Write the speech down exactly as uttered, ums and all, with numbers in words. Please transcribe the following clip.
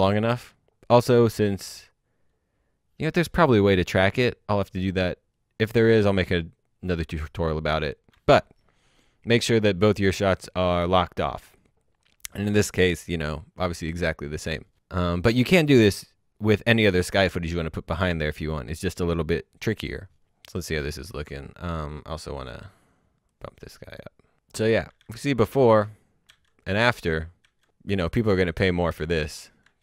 long enough. Also, since, you know, there's probably a way to track it, I'll have to do that. If there is, I'll make a, another tutorial about it. But make sure that both your shots are locked off. And in this case, you know, obviously exactly the same. Um, but you can do this with any other sky footage you want to put behind there if you want. It's just a little bit trickier. So let's see how this is looking. Um, I also want to bump this guy up. So yeah, we see before and after, you know, people are going to pay more for this